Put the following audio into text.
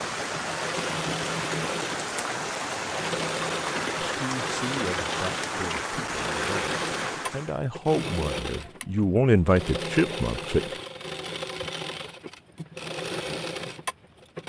And I hope one day you won't invite the chipmunks.